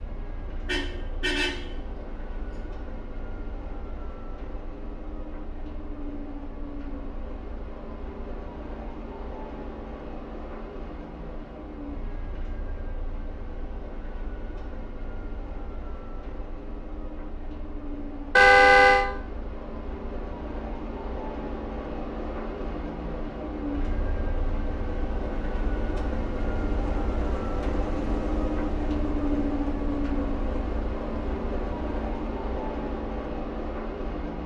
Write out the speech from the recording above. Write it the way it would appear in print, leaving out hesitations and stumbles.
(no speech)